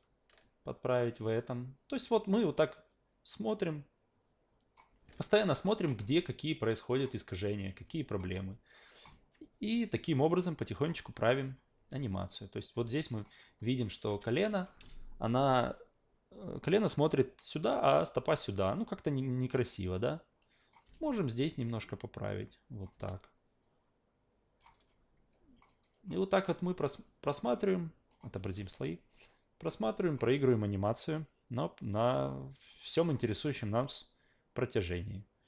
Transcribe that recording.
подправить в этом. То есть вот мы вот так смотрим, постоянно смотрим, где какие происходят искажения, какие проблемы. И таким образом потихонечку правим анимацию. То есть вот здесь мы видим, что колено смотрит сюда, а стопа сюда. Ну, как-то некрасиво, да? Можем здесь немножко поправить. Вот так. И вот так вот мы просматриваем, отобразим слои, просматриваем, проигрываем анимацию на всем интересующем нас протяжении.